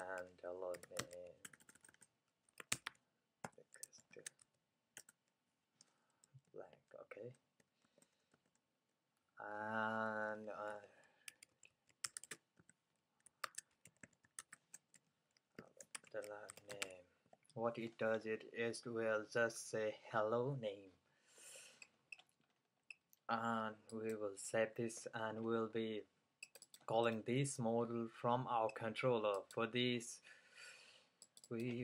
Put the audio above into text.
handle name request blank. Okay, and the name, what it does, it is will just say hello name, and we will set this, and we'll be calling this module from our controller. For this we